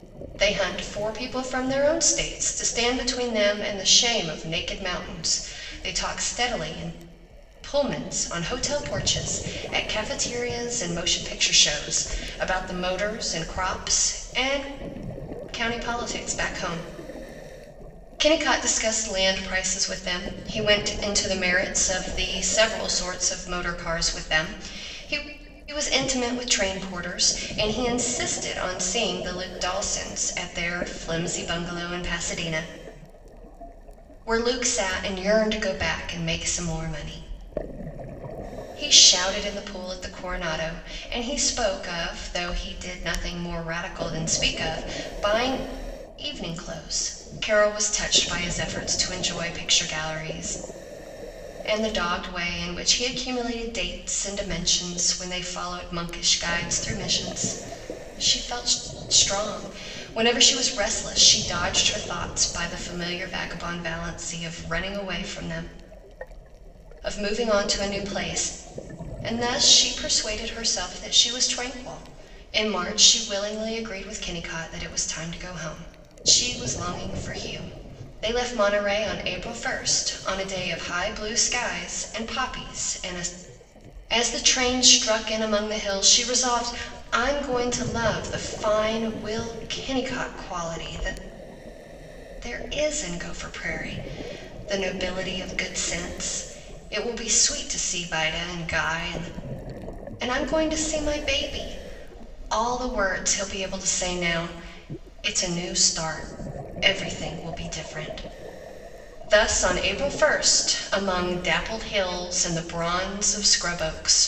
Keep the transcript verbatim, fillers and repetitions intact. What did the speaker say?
They hunt four people from their own states to stand between them and the shame of naked mountains. They talk steadily in Pullmans, on hotel porches, at cafeterias and motion picture shows, about the motors and crops and county politics back home. Kennicott discussed land prices with them. He went into the merits of the several sorts of motor cars with them. He He was intimate with train porters, and he insisted on seeing the Luke Dawsons at their flimsy bungalow in Pasadena, where Luke sat and yearned to go back and make some more money. He shouted in the pool at the Coronado, and he spoke of, though he did nothing more radical than speak of, buying evening clothes. Carol was touched by his efforts to enjoy picture galleries, and the dogged way in which he accumulated dates and dimensions when they followed monkish guides through missions. She felt strong. Whenever she was restless, she dodged her thoughts by the familiar vagabond valency of running away from them, of moving on to a new place, and thus she persuaded herself that she was tranquil. In March, she willingly agreed with Kennicott that it was time to go home. She was longing for Hugh. They left Monterey on April first, on a day of high blue skies and poppies, and as, as the train struck in among the hills, she resolved, I'm going to love the fine Will Kennicott quality that there is in Gopher Prairie, the nobility of good sense. It will be sweet to see Vida and Guy, and, and I'm going to see my baby. All the words he'll be able to say now. It's a new start. Everything will be different. Thus, on April first, among dappled hills and the bronze of scrub oaks,